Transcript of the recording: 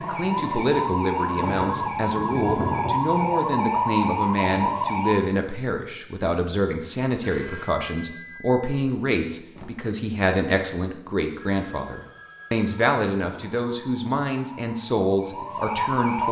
claim to political liberty amounts, as a rule, to no more than the claim of a man to live in a parish without observing sanitary precautions or paying rates because he had an excellent great-grandfather. Claims valid enough to those whose minds and souls are turned